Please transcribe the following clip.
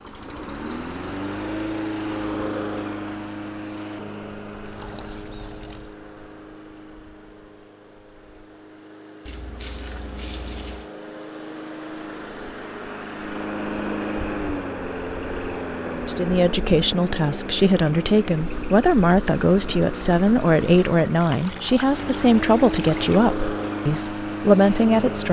In the educational task she had undertaken. Whether Martha goes to you at 7 or at 8 or at 9, she has the same trouble to get you up. Lamenting at its